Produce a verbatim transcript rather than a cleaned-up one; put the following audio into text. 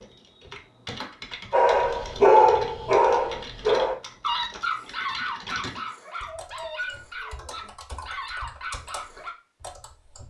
(no speech)